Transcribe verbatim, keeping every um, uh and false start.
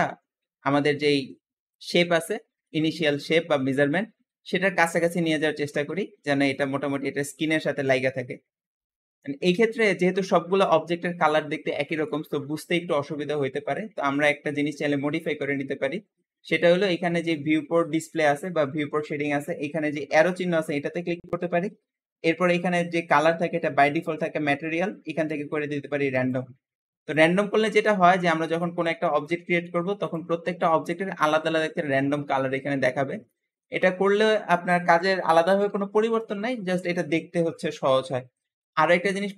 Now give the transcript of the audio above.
আমাদের যেই শেপ আছে ইনিশিয়াল শেপ বা মেজারমেন্ট সেটার কাছাকাছি নিয়ে যাওয়ার চেষ্টা করি যেন এটা মোটামুটি এটা স্কিনের সাথে লাগা থাকে। এই ক্ষেত্রে যেহেতু সবগুলো অবজেক্টের কালার দেখতে একই রকম, তো বুঝতে একটু অসুবিধা হইতে পারে। তো আমরা একটা জিনিস চাইলে মডিফাই করে নিতে পারি, সেটা হলো এখানে যে ভিউপোর্ট ডিসপ্লে আছে বা ভিউপোর্ট শেডিং আছে, এখানে যে অ্যারো চিহ্ন আছে এটাতে ক্লিক করতে পারি। এরপর এখানে যে কালার থাকে এটা বাই ডিফল্ট থাকে ম্যাটেরিয়াল, এখান থেকে করে দিতে পারি র্যান্ডম। তো র্যান্ডম করলে যেটা হয় যে আমরা যখন কোনো একটা অবজেক্ট ক্রিয়েট করব তখন প্রত্যেকটা অবজেক্টের আলাদা আলাদা একটা র্যান্ডম কালার এখানে দেখাবে। এটা করলে আপনার কাজের আলাদাভাবে কোনো পরিবর্তন নাই, জাস্ট এটা দেখতে হচ্ছে সহজ হয়। আরো একটা জিনিস